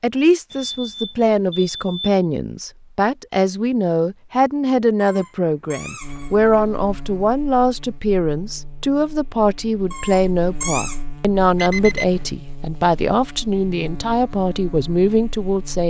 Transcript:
At least this was the plan of his companions, but, as we know, Haddon had another program, whereon after one last appearance, 2 of the party would play no part. They now numbered 80, and by the afternoon the entire party was moving towards St.